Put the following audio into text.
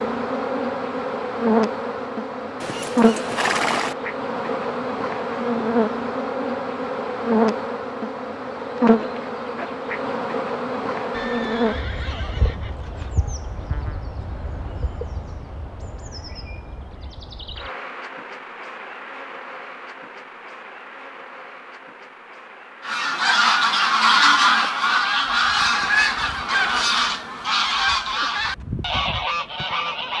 (no speech)